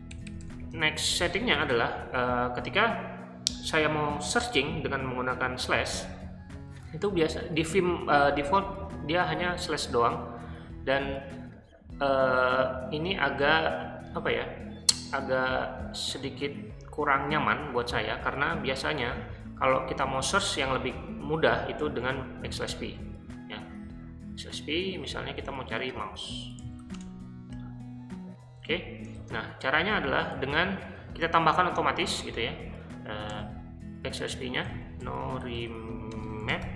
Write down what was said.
next settingnya adalah ketika saya mau searching dengan menggunakan slash, itu biasa di Vim default dia hanya slash doang, dan ini agak agak sedikit kurang nyaman buat saya, karena biasanya kalau kita mau search yang lebih mudah itu dengan \p ya. \p misalnya kita mau cari mouse. Oke. Nah, caranya adalah dengan kita tambahkan otomatis gitu ya. \p nya no remap